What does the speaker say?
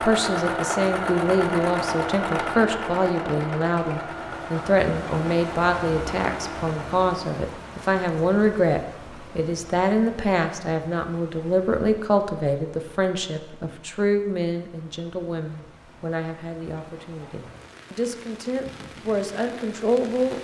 Persons of the same belief who lost their temper cursed volubly and loudly, and threatened or made bodily attacks upon the cause of it. If I have one regret, it is that in the past I have not more deliberately cultivated the friendship of true men and gentlewomen when I have had the opportunity. Discontent were as uncontrollable